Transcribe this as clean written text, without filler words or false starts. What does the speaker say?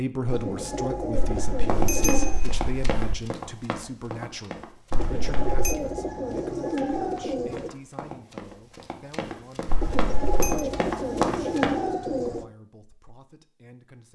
The neighborhood were struck with these appearances, which they imagined to be supernatural. Richard Masters, a designing fellow, found one to acquire both profit and